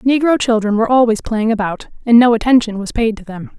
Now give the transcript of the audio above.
Negro children were always playing about, and no attention was paid to them.